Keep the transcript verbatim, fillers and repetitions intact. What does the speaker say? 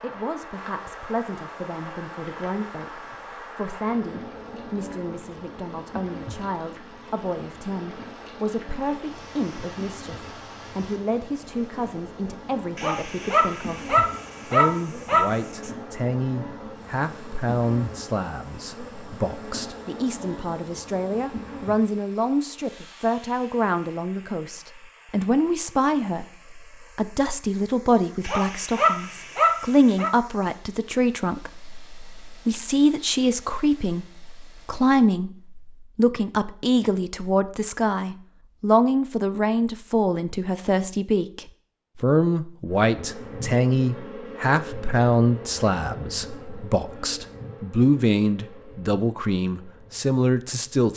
It was perhaps pleasanter for them than for the grown folk, for Sandy, Mr. and Missus McDonald's only child, a boy of ten, was a perfect imp of mischief, and he led his two cousins into everything that he could think of. Thin, white, tangy, half-pound slabs, boxed. The eastern part of Australia runs in a long strip of fertile ground along the coast, and when we spy her, a dusty little body with black stockings, clinging upright to the tree trunk, we see that she is creeping, climbing, looking up eagerly toward the sky, longing for the rain to fall into her thirsty beak. Firm, white, tangy, half-pound slabs, boxed, blue-veined, double cream, similar to Stilton.